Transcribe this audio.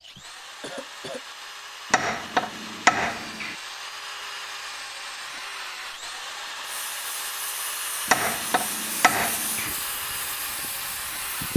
(no speech)